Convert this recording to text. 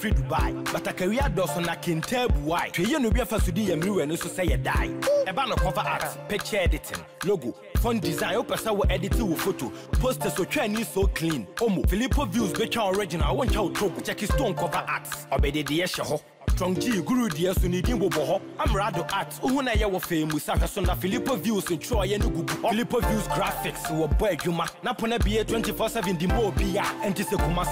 free Dubai. But I carry a dozen I can tell why. You know, be a fasudi and you and also say a die. A banner cover art, picture editing, logo, font design, open our editing photo, posters so Chinese so clean. Omo, Filippo views, which are original. I want you to check his stone cover arts. Obey the Yeshaho. Strong G, Guru Dia Sunidin Bobo. I'm Rado Arts, Uhuna Yawa famous, Sakasona, Filippo views in Troy and Ugu. Filippo views graphics, who are boy, Yuma. Napona be a 24/7 Dimo Bia, and Tisakuma.